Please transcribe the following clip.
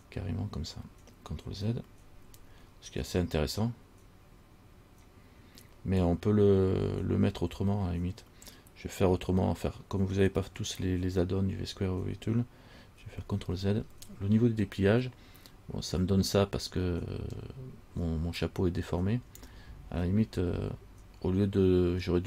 carrément comme ça. CTRL Z, ce qui est assez intéressant. Mais on peut le mettre autrement à la limite. Je vais faire autrement, comme vous n'avez pas tous les add-ons du V-Square OBJ Tool, je vais faire CTRL Z. Le niveau de dépliage, bon, ça me donne ça parce que mon chapeau est déformé. À la limite, au lieu de, j'aurais